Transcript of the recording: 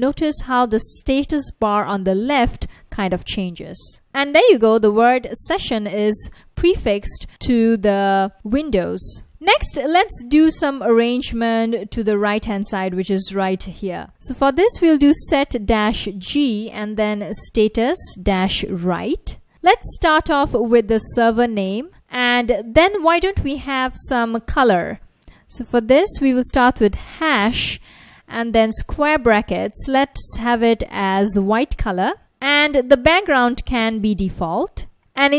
notice how the status bar on the left kind of changes. And there you go, the word session is prefixed to the windows. Next, let's do some arrangement to the right hand side, which is right here. So for this, we'll do set-G and then status-right. Let's start off with the server name, and then why don't we have some color? So for this, we will start with hash and then square brackets. Let's have it as white color, and the background can be default. And